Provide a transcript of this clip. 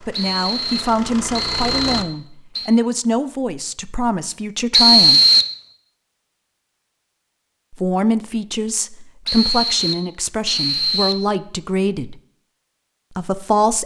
But now he found himself quite alone, and there was no voice to promise future triumph. Form and features, complexion and expression were alike degraded. Of a false